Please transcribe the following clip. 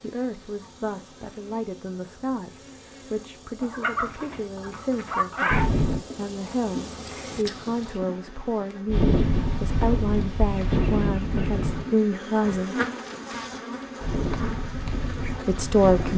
The earth was thus better lighted than the sky, which produces a particularly sinister effect, and the hill, whose contour was poor indeed, was outlined vague and bland against the gloomy horizon. Its door